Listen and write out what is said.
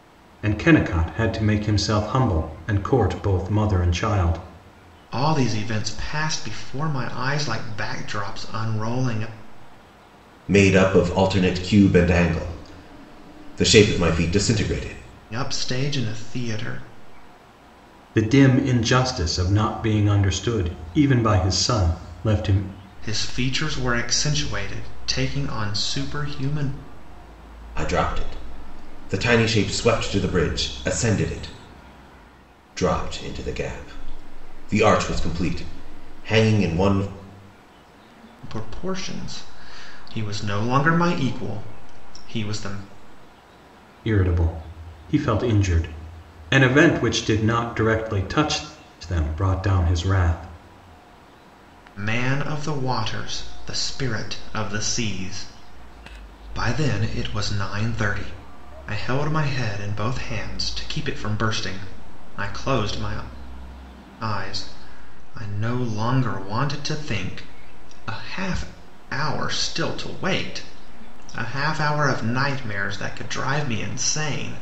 and Kennicott had to make himself humble and court both mother and child. All these events passed before my eyes like backdrops unrolling, made up of alternate cube and angle. The shape of my feet disintegrated. Upstage in a theater. The dim injustice of not being understood, even by his son, left him. His features were accentuated, taking on superhuman. I dropped it. The tiny shape swept to the bridge, ascended it, dropped into the gap. The arch was complete, hanging in one proportions. He was no longer my equal. He was the irritable. He felt injured. An event which did not directly touch them brought down his wrath. Man of the waters, the spirit of the seas. By then it was 9:30. I held my head in both hands to keep it from bursting. I closed my eyes. I no longer wanted to think. A half hour still to wait. A half hour of nightmares that could drive me insane.